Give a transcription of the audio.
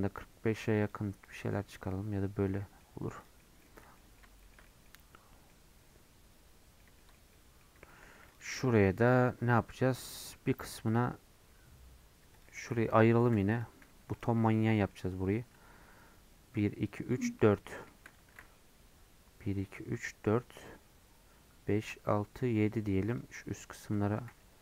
45'e yakın bir şeyler çıkaralım ya da böyle olur. Şuraya da ne yapacağız? Bir kısmına şurayı ayıralım yine. Buton manyen yapacağız burayı. 1 2 3 4 1 2 3 4 5 6 7 diyelim. Şu üst kısımlara